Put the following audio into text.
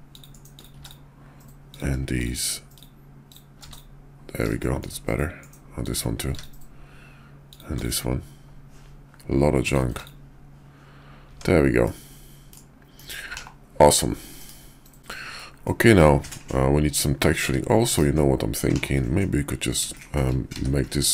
And these. There we go, that's better. And this one too. And this one. A lot of junk. There we go. Awesome. Okay, now we need some texturing. Also, you know what I'm thinking? Maybe we could just make this